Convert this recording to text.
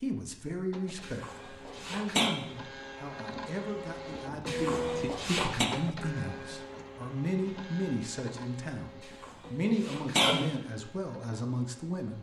He was very respectful. I wonder how I ever got the idea to do anything else. There are many, many such in town. Many amongst the men as well as amongst the women.